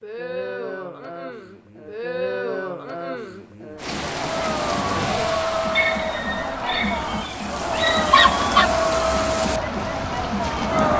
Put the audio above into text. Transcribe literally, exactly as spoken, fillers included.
Boo. Mm-mm. Boo. Mm-mm.